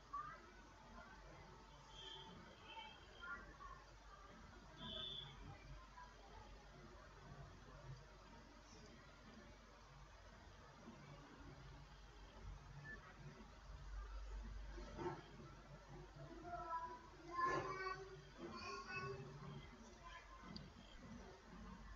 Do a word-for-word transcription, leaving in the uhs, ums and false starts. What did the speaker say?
(no speech)